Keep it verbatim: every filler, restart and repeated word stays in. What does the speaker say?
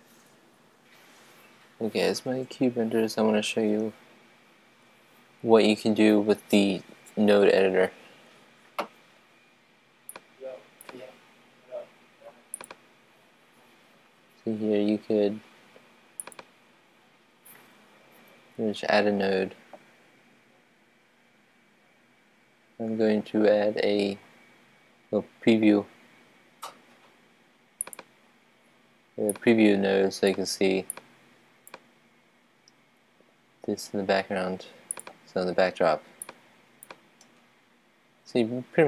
Okay, as my cube enters, I want to show you what you can do with the node editor. So here you could just add a node. I'm going to add a, a preview a preview node so you can see this in the background, so in the backdrop. So you pretty